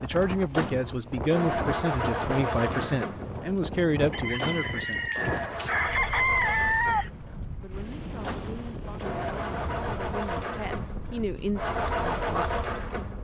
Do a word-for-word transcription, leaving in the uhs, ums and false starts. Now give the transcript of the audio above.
The charging of briquettes was begun with a percentage of twenty-five percent and was carried up to one hundred percent. But when he saw the gleaming bottom of the lamp over the woman's head, he knew instantly what it was.